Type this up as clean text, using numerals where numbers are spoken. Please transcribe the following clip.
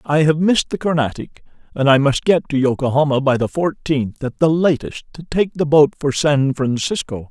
I have missed the Carnatic, and I must get to Yokohama by the 14th at the latest to take the boat for San Francisco.